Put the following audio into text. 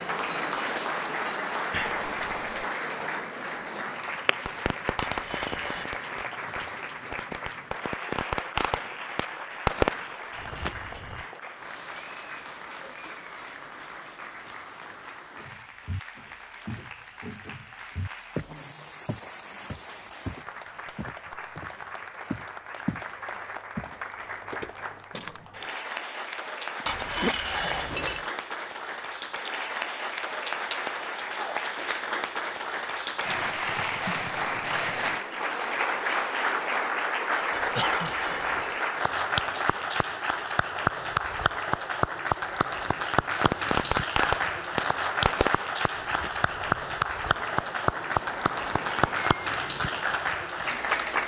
(no speech)